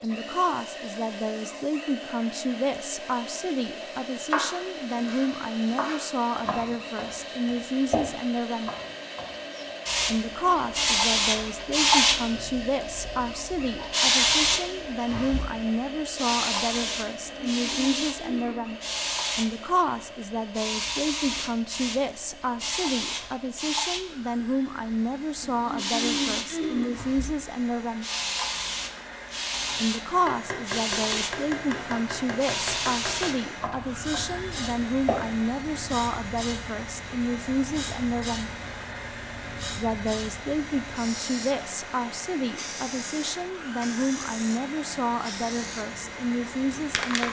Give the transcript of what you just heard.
And the cause is that there is lately come to this, our city, a physician than whom I never saw a better first in diseases and their remedy. And the cause is that there is lately come to this, our city, a physician than whom I never saw a better first in diseases and their remedy. And the cause is that there is lately come to this, our city, a physician than whom I never saw a better first in diseases and their remedy. And the cause is that there is lately come to this, our city, a physician than whom I never saw a better first in diseases and their remedy. That there is lately come to this, our city, a physician than whom I never saw a better first in diseases and their remedy.